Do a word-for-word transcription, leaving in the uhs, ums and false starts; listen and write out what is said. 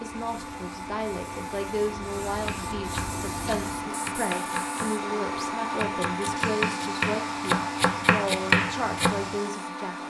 His nostrils dilated like those of a wild beast that scents its prey, and his lips, half open, disclosed his white teeth, small and sharp like those of a jackal.